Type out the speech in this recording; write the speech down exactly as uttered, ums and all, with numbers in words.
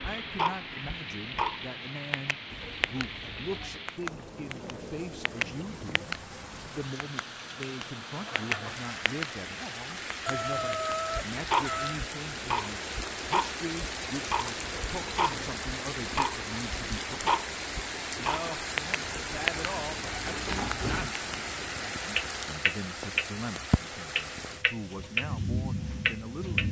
I cannot imagine that a man who looks things in the face as you do, the moment they confront you, has not lived at all, has never met with anything in history which has taught them something other people need to be taught. No, no, doesn't have at all. Absolutely not. Was in such dilemma in terms of who was now more than a little